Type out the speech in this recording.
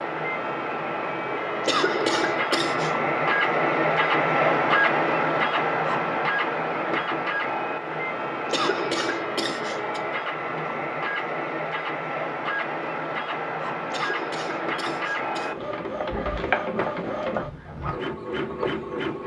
(no speech)